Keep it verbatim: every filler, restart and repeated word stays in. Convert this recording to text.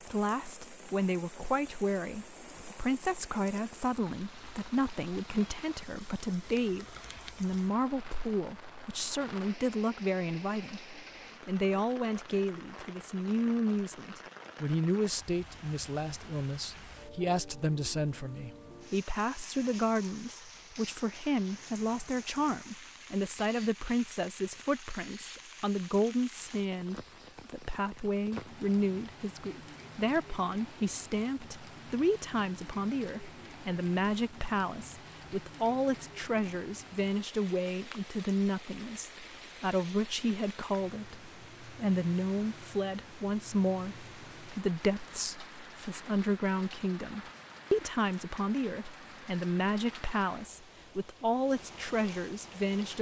At last, when they were quite weary, the Princess cried out suddenly that nothing would content her but to bathe in the marble pool, which certainly did look very inviting, and they all went gaily to this new amusement. When he knew his state in this last illness, he asked them to send for me. They passed through the gardens, which for him had lost their charm, and the sight of the Princess's footprints on the golden sand of the pathway renewed his grief. Thereupon he stamped three times upon the earth, and the magic palace with all its treasures vanished away into the nothingness out of which he had called it, and the gnome fled once more to the depths of his underground kingdom. Three times upon the earth, and the magic palace with all its treasures vanished